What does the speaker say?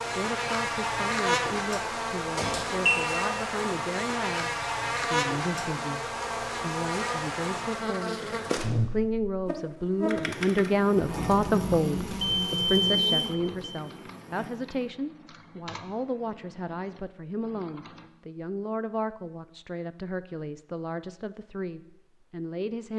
8 o'clock is fine if you look to there's a rod behind the very lab. Another figure. A white and graceful form, clinging robes of blue and undergown of cloth of gold. The Princess Chatelaine herself. Without hesitation, while all the watchers had eyes but for him alone, the young Lord of Arkell walked straight up to Hercules, the largest of the three, and laid his hand